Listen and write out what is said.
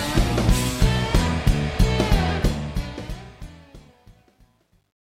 (no speech)